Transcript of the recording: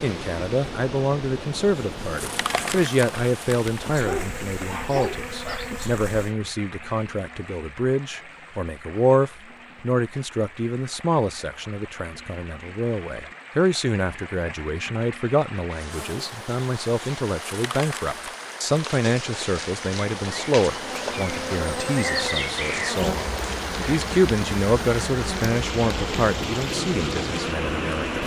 In Canada, I belong to the Conservative Party, but as yet I have failed entirely in Canadian politics, never having received a contract to build a bridge, or make a wharf, nor to construct even the smallest section of the Transcontinental Railway. Very soon after graduation, I had forgotten the languages and found myself intellectually bankrupt. Some financial circles they might have been slower, wanted guarantees of some sort and so on. These Cubans, you know, have got a sort of Spanish warmth of heart that you don't see in businessmen in America.